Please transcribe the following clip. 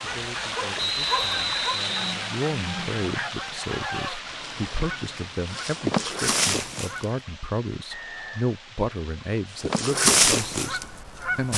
Warren prayed with the soldiers. He purchased of them every description of garden produce, milk, butter, and eggs at liberal prices, and on